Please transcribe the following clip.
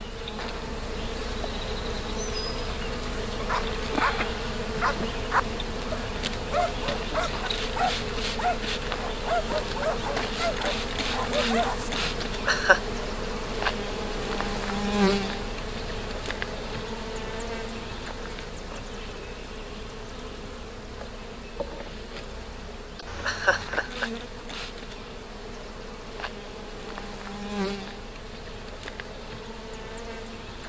(no speech)